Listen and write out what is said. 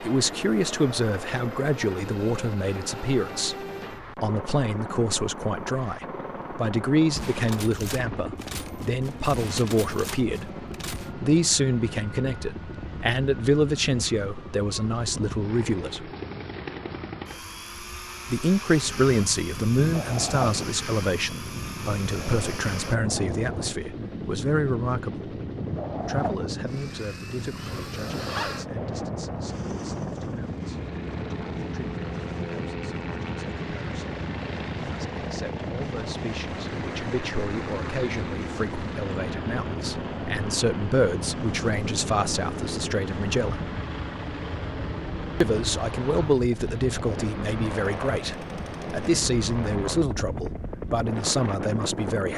It was curious to observe how gradually the water made its appearance. On the plain, the course was quite dry. By degrees, it became a little damper. Then puddles of water appeared. These soon became connected, and at Villa Vicencio there was a nice little rivulet. The increased brilliancy of the moon and stars at this elevation, owing to the perfect transparency of the atmosphere, was very remarkable. Travellers, having observed the difficulty of judging heights and distances of these lofty mountains, must accept all those species which habitually or occasionally frequent elevated mountains, and certain birds which range as far south as the Strait of Magellan. Rivers, I can well believe that the difficulty may be very great. At this season there was little trouble, but in the summer they must be very